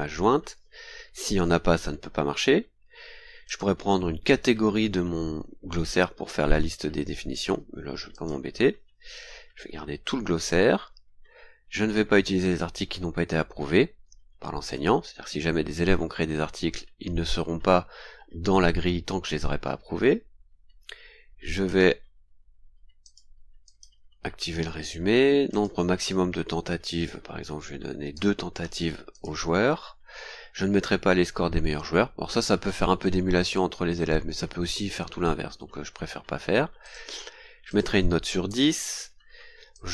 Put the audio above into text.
jointe. S'il n'y en a pas, ça ne peut pas marcher. Je pourrais prendre une catégorie de mon glossaire pour faire la liste des définitions, mais là je ne vais pas m'embêter. Je vais garder tout le glossaire. Je ne vais pas utiliser les articles qui n'ont pas été approuvés par l'enseignant, c'est-à-dire si jamais des élèves ont créé des articles, ils ne seront pas dans la grille tant que je les aurai pas approuvés. Je vais activer le résumé, nombre maximum de tentatives, par exemple je vais donner 2 tentatives aux joueurs. Je ne mettrai pas les scores des meilleurs joueurs. Alors ça peut faire un peu d'émulation entre les élèves, mais ça peut aussi faire tout l'inverse, donc je préfère pas faire. Je mettrai une note sur 10.